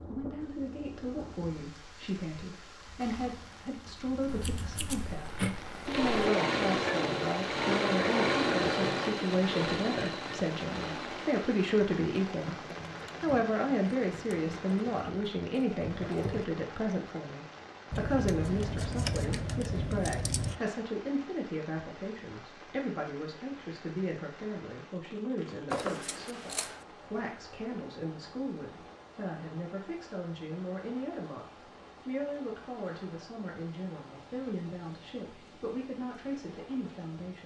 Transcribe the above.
I went down to the gate to look for you, she panted, and had strolled over to the side path. You made a little fuss there, right? We're in a such a situation together, said Joanna. They are pretty sure to be equal. However, I am very serious in not wishing anything to be attempted at present for me. A cousin of Mr. Suckling, Mrs. Bragg, has such an infinity of applications. Everybody was anxious to be in her family, for she lives in the first circle. Wax candles in the schoolroom, but I have never fixed on June or any other month. Merely looked forward to the summer in general, a billion-bound ship, but we could not trace it to any foundation.